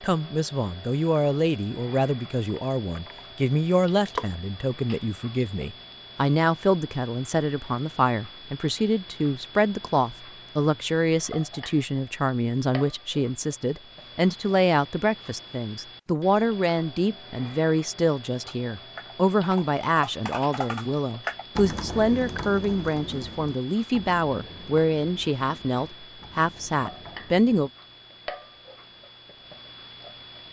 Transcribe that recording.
Come, Miss Vaughn, though you are a lady, or rather because you are one, give me your left hand in token that you forgive me." I now filled the kettle and set it upon the fire, and proceeded to spread the cloth, a luxurious institution of Charmian's on which she insisted, and to lay out the breakfast things. The water ran deep and very still just here, overhung by ash and alder and willow, whose slender curving branches formed a leafy bower wherein she half knelt, half sat, bending over